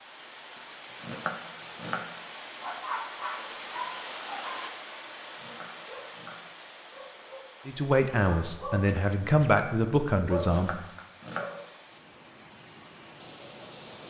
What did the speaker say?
Ready to wait hours, and then have him come back with a book under his arm.